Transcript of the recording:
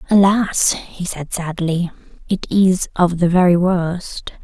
"Alas," he said sadly, "it is of the very worst."